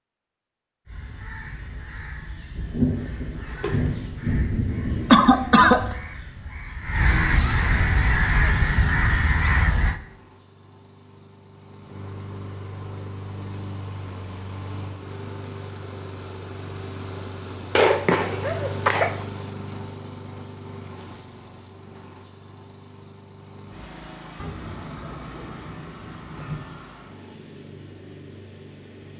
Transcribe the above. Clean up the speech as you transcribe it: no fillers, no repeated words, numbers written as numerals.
(no speech)